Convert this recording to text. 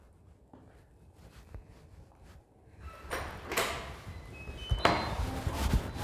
(no speech)